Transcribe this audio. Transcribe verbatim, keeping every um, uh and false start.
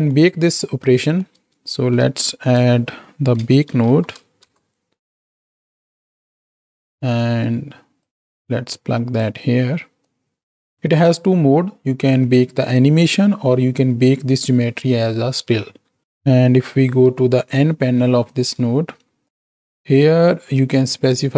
bake this operation. So let's add the bake node and let's plug that here. It has two modes. You can bake the animation or you can bake this geometry as a still. And if we go to the end panel of this node, here you can specify